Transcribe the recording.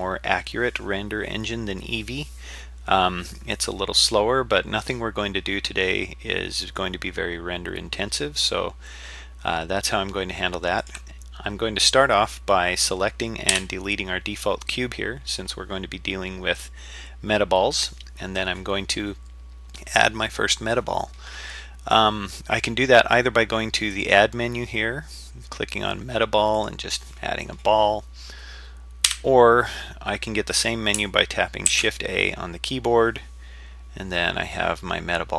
more accurate render engine than Eevee. It's a little slower, but nothing we're going to do today is going to be very render intensive, so that's how I'm going to handle that. I'm going to start off by selecting and deleting our default cube here, since we're going to be dealing with metaballs, and then I'm going to add my first metaball. I can do that either by going to the add menu here, clicking on metaball and just adding a ball, or I can get the same menu by tapping Shift A on the keyboard, and then I have my metaball